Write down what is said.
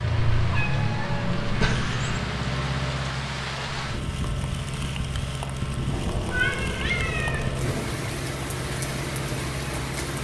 (no speech)